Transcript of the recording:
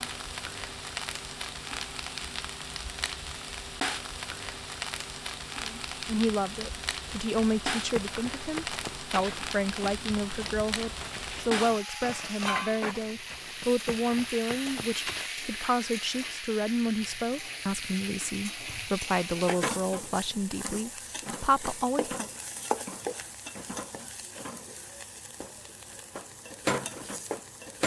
And he loved it. Did he only teach her to think of him? Not with the frank liking of her girlhood, so well expressed to him that very day, but with the warm feeling which could cause her cheeks to redden when he spoke? "Ask me, Lucy," replied the little girl, blushing deeply. "Papa always likes."